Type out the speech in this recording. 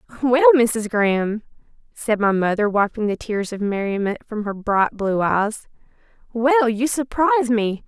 "Well, Mrs. Graham," said my mother, wiping the tears of merriment from her bright blue eyes. "Well, you surprise me.